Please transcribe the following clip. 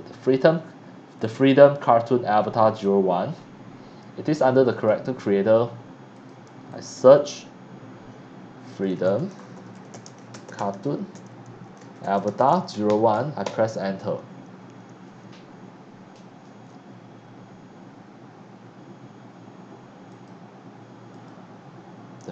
the Freedom Cartoon Avatar 01. It is under the character creator. I search Freedom Cartoon Avatar 01, I press enter.